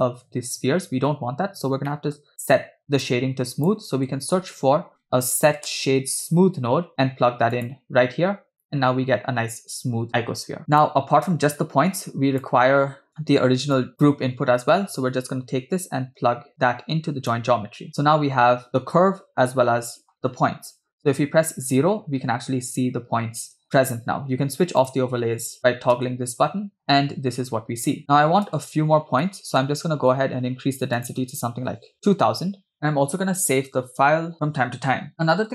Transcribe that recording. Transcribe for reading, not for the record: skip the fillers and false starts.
of the spheres. We don't want that. So we're going to have to set the shading to smooth. So we can search for a set shade smooth node and plug that in right here. And now we get a nice smooth icosphere. Now, apart from just the points, we require the original group input as well. So we're just going to take this and plug that into the joint geometry. So now we have the curve as well as the points. So if we press 0, we can actually see the points present now. You can switch off the overlays by toggling this button, and this is what we see. Now I want a few more points. So I'm just going to go ahead and increase the density to something like 2000. And I'm also going to save the file from time to time. Another thing